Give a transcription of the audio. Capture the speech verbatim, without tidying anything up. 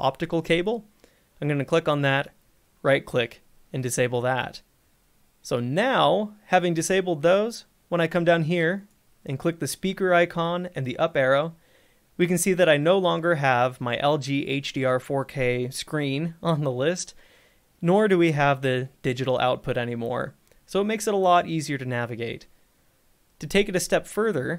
optical cable. I'm going to click on that, right click, and disable that. So now, having disabled those, when I come down here and click the speaker icon and the up arrow, we can see that I no longer have my L G H D R four K screen on the list, nor do we have the digital output anymore. So it makes it a lot easier to navigate. To take it a step further,